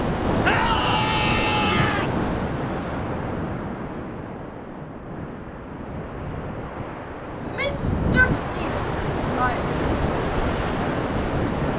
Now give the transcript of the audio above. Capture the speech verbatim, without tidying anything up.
Mister Peters, I...